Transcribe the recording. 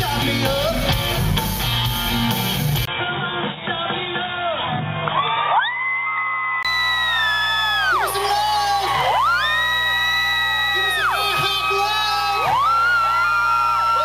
(no speech)